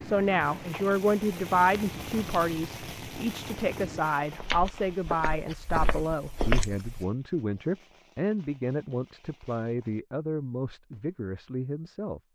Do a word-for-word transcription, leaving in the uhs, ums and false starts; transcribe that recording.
So now, as you are going to divide into two parties, each to take a side, I'll say goodbye and stop below. He handed one to Winter, and began at once to ply the other most vigorously himself.